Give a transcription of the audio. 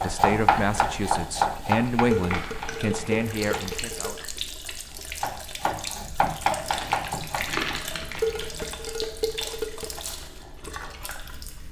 The state of Massachusetts and New England can stand here and kiss out.